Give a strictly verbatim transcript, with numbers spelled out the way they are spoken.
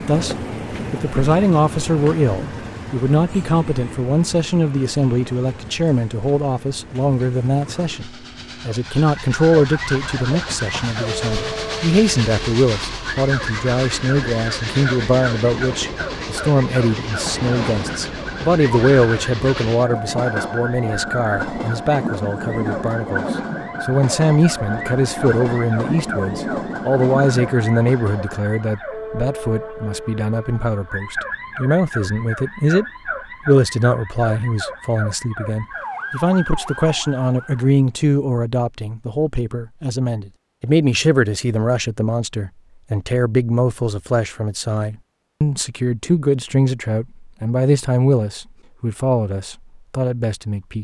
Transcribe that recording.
Thus, if the presiding officer were ill, he would not be competent for one session of the Assembly to elect a chairman to hold office longer than that session, as it cannot control or dictate to the next session of the Assembly. He hastened after Willis, plodding through dry snowgrass, and came to a barn about which the storm eddied in snow gusts. The body of the whale which had broken the water beside us bore many a scar, and his back was all covered with barnacles. So when Sam Eastman cut his foot over in the Eastwoods, all the wiseacres in the neighborhood declared that that foot must be done up in powder post. Your mouth isn't with it, is it? Willis did not reply. He was falling asleep again. He finally puts the question on agreeing to or adopting the whole paper as amended. It made me shiver to see them rush at the monster and tear big mouthfuls of flesh from its side. And secured two good strings of trout, and by this time Willis, who had followed us, thought it best to make peace.